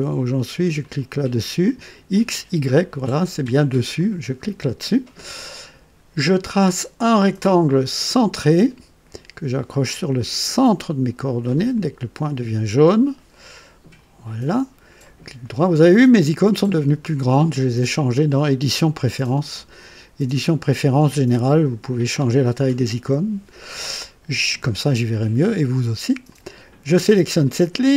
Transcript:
Où j'en suis, je clique là-dessus, X, Y, voilà, c'est bien dessus, je clique là-dessus. Je trace un rectangle centré, que j'accroche sur le centre de mes coordonnées, dès que le point devient jaune. Voilà. Clic droit. Vous avez vu, mes icônes sont devenues plus grandes, je les ai changées dans Édition Préférences. Édition Préférences générale, vous pouvez changer la taille des icônes. Comme ça, j'y verrai mieux, et vous aussi. Je sélectionne cette ligne.